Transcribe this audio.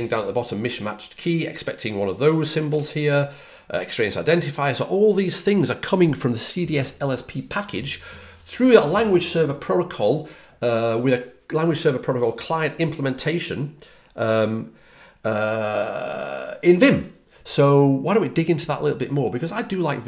Down at the bottom, mismatched key, expecting one of those symbols here. Experience identifier. So all these things are coming from the CDS LSP package through a language server protocol with a language server protocol client implementation in Vim. So why don't we dig into that a little bit more, because I do like Vim.